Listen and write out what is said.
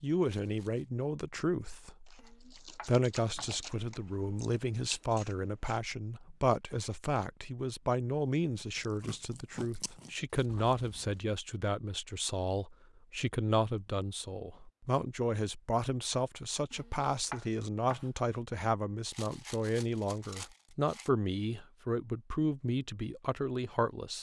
You at any rate know the truth." Then Augustus quitted the room, leaving his father in a passion. But, as a fact, he was by no means assured as to the truth. She could not have said yes to that Mr. Saul. She could not have done so. Mountjoy has brought himself to such a pass that he is not entitled to have a Miss Mountjoy any longer. Not for me, for it would prove me to be utterly heartless.